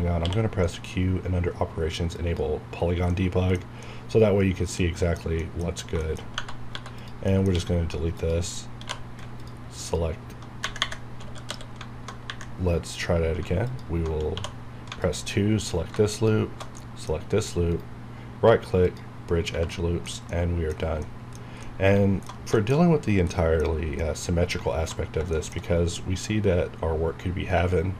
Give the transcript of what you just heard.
Now I'm going to press Q and under operations enable polygon debug, so that way you can see exactly what's good. And we're just going to delete this, select, let's try that again. We will press 2, select this loop, right click, bridge edge loops, and we are done. And for dealing with the entirely symmetrical aspect of this, because we see that our work could be having